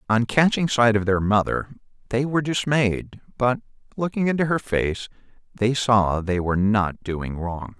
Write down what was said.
On catching sight of their mother, they were dismayed, but looking into her face, they saw they were not doing wrong.